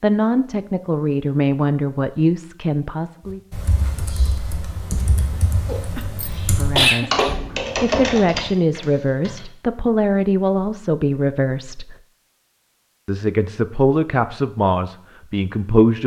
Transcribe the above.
The non-technical reader may wonder what use can possibly apparatus. If the direction is reversed, the polarity will also be reversed. This is against the polar caps of Mars being composed